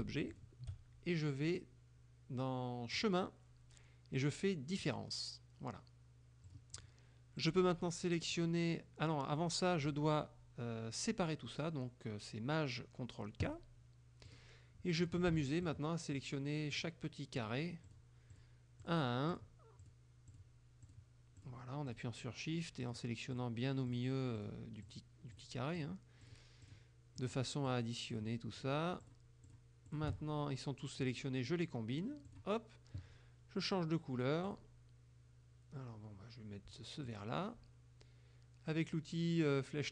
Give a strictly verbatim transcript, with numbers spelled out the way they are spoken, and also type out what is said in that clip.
objet et je vais dans chemin et je fais différence. Voilà. Je peux maintenant sélectionner... Alors avant ça, je dois euh, séparer tout ça, donc euh, c'est Maj contrôle K. Et je peux m'amuser maintenant à sélectionner chaque petit carré un à un. Voilà, en appuyant sur Shift et en sélectionnant bien au milieu euh, du, petit, du petit carré, hein, de façon à additionner tout ça. Maintenant, ils sont tous sélectionnés, je les combine. Hop, je change de couleur. Alors bon, bah, je vais mettre ce vert là. Avec l'outil euh, flèche